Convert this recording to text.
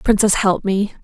Princess, help me.